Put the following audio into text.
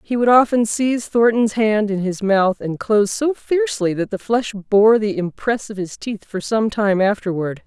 He would often seize Thornton's hand in his mouth and close so fiercely that the flesh bore the impress of his teeth for some time afterward.